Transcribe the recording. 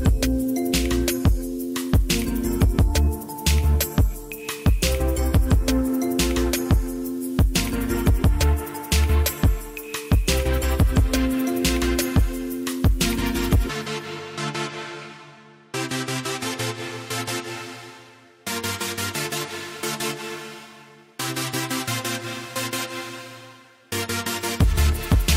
(no speech)